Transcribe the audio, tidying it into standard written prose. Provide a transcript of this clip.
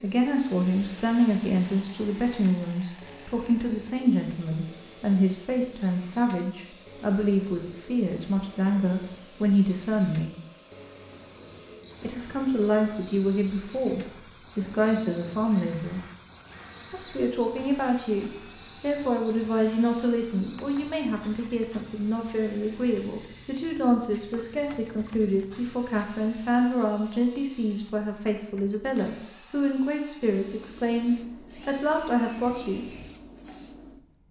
Again I saw him standing at the entrance to the betting rooms, talking to the same gentleman, and his face turned savage, I believe with fear as much as anger, when he discerned me. It has come to light that you were here before, disguised as a farm labourer. As we are talking about you, therefore I would advise you not to listen, or you may happen to hear something not very agreeable. The 2 dances were scarcely concluded before Catherine found her arm gently seized by her faithful Isabella, who in great spirits exclaimed, "At last I have got you!"